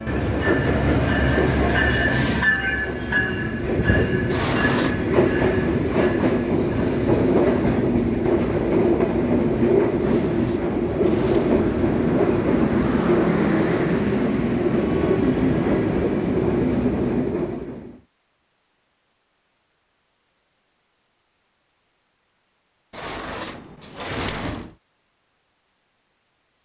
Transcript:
(no speech)